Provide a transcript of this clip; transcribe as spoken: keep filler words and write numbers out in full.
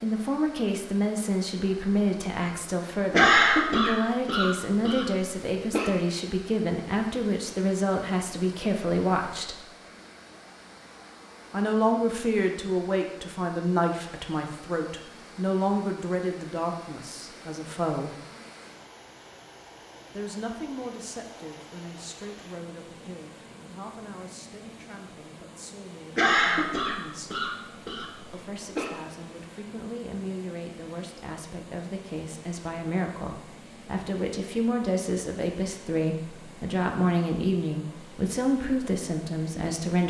In the former case, the medicine should be permitted to act still further. In the latter case, another dose of A P I S thirty should be given, after which the result has to be carefully watched. I no longer feared to awake to find a knife at my throat, no longer dreaded the darkness as a foe. There is nothing more deceptive than a straight road up a hill, and half an hour's steady tramping but saw me with the first six thousand would frequently ameliorate the worst aspect of the case as by a miracle, after which a few more doses of A P I S three, a drop morning and evening, would so improve the symptoms as to render